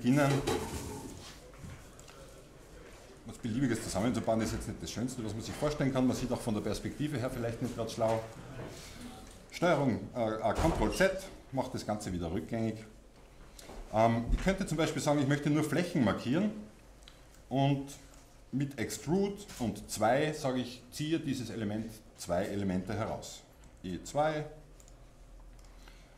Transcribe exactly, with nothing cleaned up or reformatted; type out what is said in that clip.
beginnen, was Beliebiges zusammenzubauen, ist jetzt nicht das Schönste, was man sich vorstellen kann. Man sieht auch von der Perspektive her vielleicht nicht gerade schlau. Steuerung äh, Control Z macht das Ganze wieder rückgängig. Ähm, ich könnte zum Beispiel sagen, ich möchte nur Flächen markieren und mit Extrude und zwei sage ich, ziehe dieses Element zwei Elemente heraus. E zwei